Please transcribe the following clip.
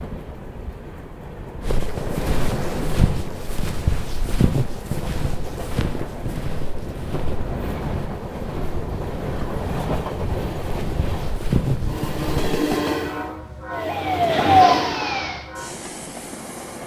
(no speech)